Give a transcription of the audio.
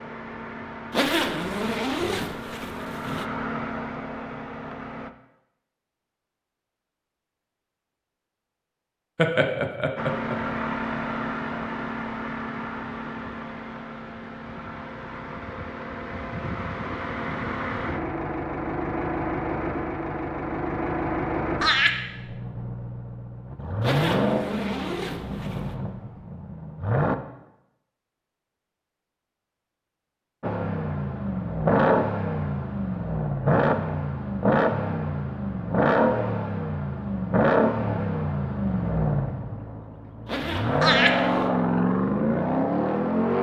(no speech)